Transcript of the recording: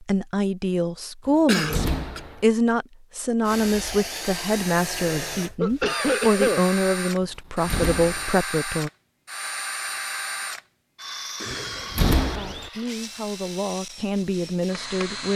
An ideal schoolmaster is not synonymous with the headmaster of Eton or the owner of the most profitable preparatory. Ask me how the law can be administered with